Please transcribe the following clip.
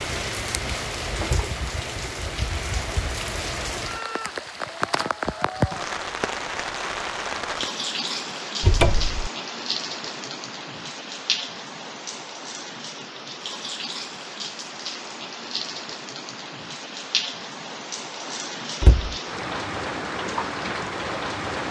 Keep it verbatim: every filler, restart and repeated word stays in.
(no speech)